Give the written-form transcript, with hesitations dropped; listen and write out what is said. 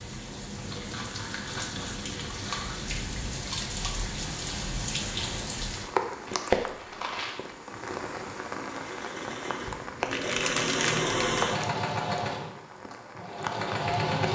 (no speech)